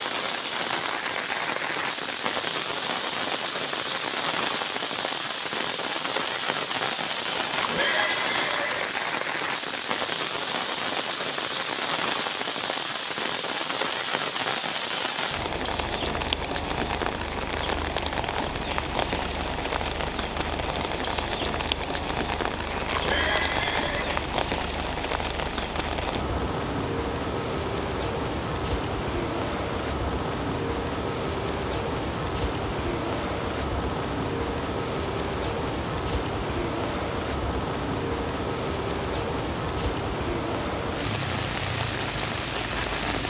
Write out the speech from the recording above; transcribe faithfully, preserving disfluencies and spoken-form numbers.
(no speech)